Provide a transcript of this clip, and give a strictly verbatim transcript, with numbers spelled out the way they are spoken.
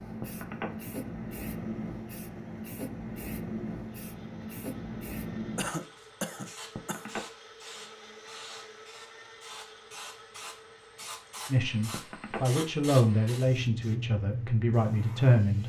Mission, by which alone their relation to each other can be rightly determined.